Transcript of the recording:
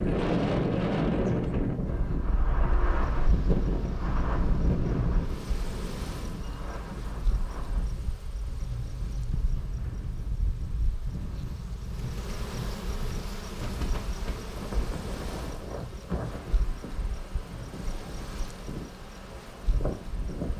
(no speech)